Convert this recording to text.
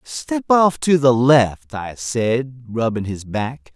"Step off to the left," I said, rubbing his back.